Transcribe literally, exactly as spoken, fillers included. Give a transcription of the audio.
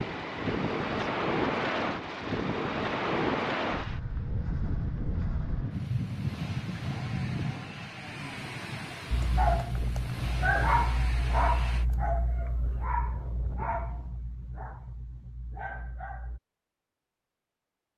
(no speech)